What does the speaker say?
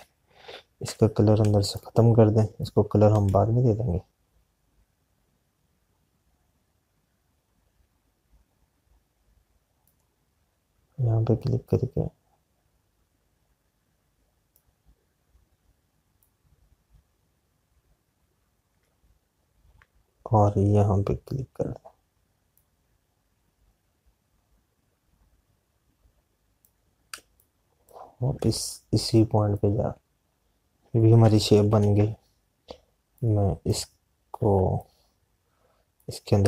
इसका कलर अंदर से ख़त्म कर दें, इसको कलर हम बाद में दे देंगे। यहाँ पे क्लिक करके और यहाँ पे क्लिक कर दें। वापस इसी पॉइंट पे जा, ये भी हमारी शेप बन गई। मैं इसको इसके अंदर